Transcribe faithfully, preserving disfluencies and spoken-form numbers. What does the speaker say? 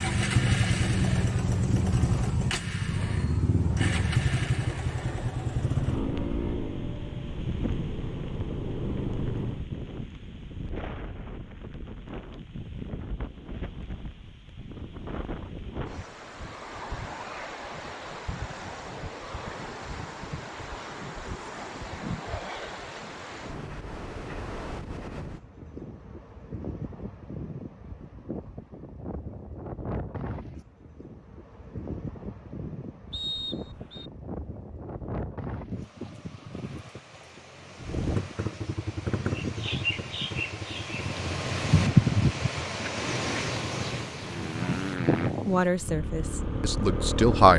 Water surface. This looks still high.